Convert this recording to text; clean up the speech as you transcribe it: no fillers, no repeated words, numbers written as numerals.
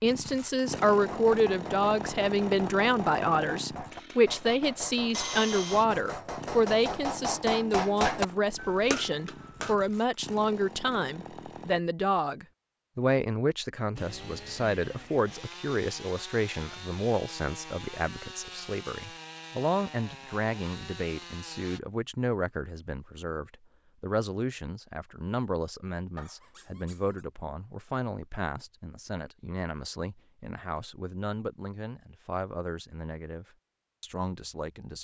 Instances are recorded of dogs having been drowned by otters, which they had seized underwater, for they can sustain the want of respiration for a much longer time than the dog. The way in which the contest was decided affords a curious illustration of the moral sense of the advocates of slavery. A long and dragging debate ensued of which no record has been preserved. The resolutions, after numberless amendments had been voted upon, were finally passed in the Senate unanimously, in the House with none but Lincoln and 5 others in the negative. Strong dislike and